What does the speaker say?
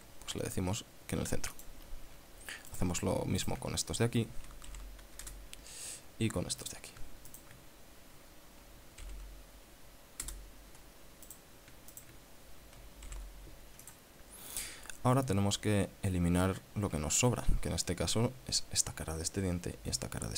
pues le decimos que en el centro. Hacemos lo mismo con estos de aquí y con estos de aquí. Ahora tenemos que eliminar lo que nos sobra, que en este caso es esta cara de este diente y esta cara de